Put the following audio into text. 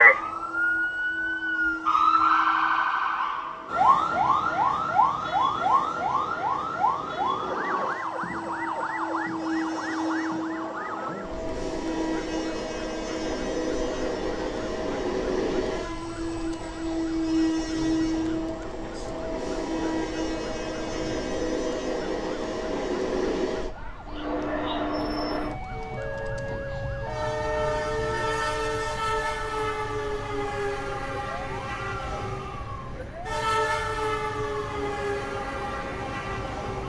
(no speech)